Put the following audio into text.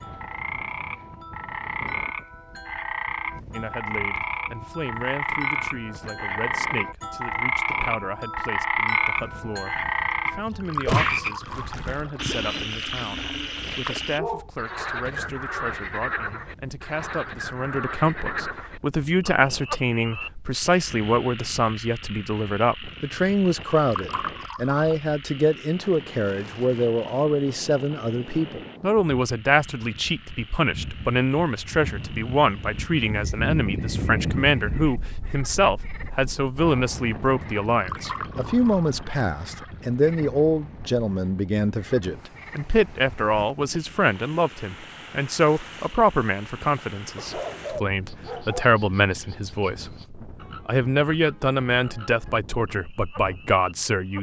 I had laid, and flame ran through the trees like a red snake until it reached the powder I had placed beneath the hut floor. I found him in the offices which the Baron had set up in the town, with a staff of clerks to register the treasure brought in, and to cast up the surrendered account books, with a view to ascertaining precisely what were the sums yet to be delivered up. The train was crowded, and I had to get into a carriage where there were already 7 other people. Not only was a dastardly cheat to be punished, but an enormous treasure to be won by treating as an enemy this French commander who, himself, had so villainously broke the alliance. A few moments passed, and then the old gentleman began to fidget. And Pitt, after all, was his friend and loved him, and so a proper man for confidences, exclaimed, a terrible menace in his voice. I have never yet done a man to death by torture, but by God, sir, you